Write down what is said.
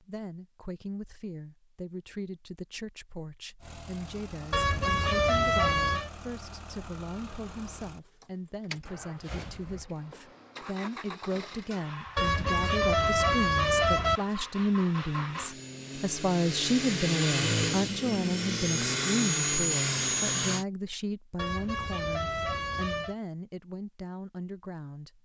Then, quaking with fear, they retreated to the church porch, and Jabez, untaking the diamond, first took a long pull himself, and then presented it to his wife. Then it groped again and gathered up the spoons that flashed in the moonbeams. As far as she had been aware, Aunt Joanna had been extremely poor, but dragged the sheet by one corner, and then it went down underground,